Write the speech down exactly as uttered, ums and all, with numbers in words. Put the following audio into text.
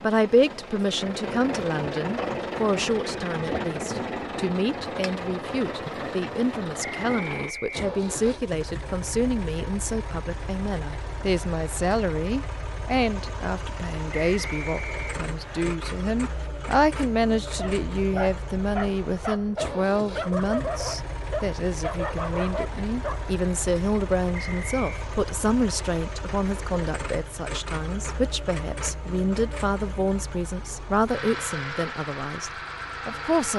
but I begged permission to come to London, for a short time at least, to meet and refute the infamous calumnies which have been circulated concerning me in so public a manner. There's my salary, and after paying Gaisby what comes due to him, I can manage to let you have the money within twelve months. That is, if you can lend it me. Even Sir Hildebrand himself put some restraint upon his conduct at such times, which perhaps rendered Father Vaughan's presence rather irksome than otherwise. Of course